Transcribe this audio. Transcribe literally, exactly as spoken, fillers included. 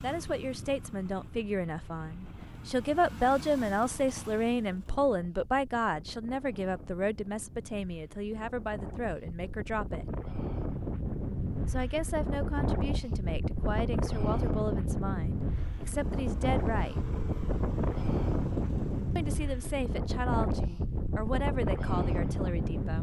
That is what your statesmen don't figure enough on. She'll give up Belgium and Alsace-Lorraine and Poland, but by God, she'll never give up the road to Mesopotamia till you have her by the throat and make her drop it. So I guess I've no contribution to make to quieting Sir Walter Bullivant's mind, except that he's dead right. I'm going to see them safe at Chadalji, or whatever they call the artillery depot.